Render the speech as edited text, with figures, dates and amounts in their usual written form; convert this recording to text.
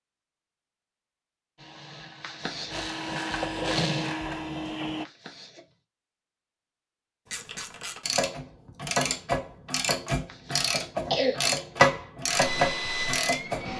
(no speech)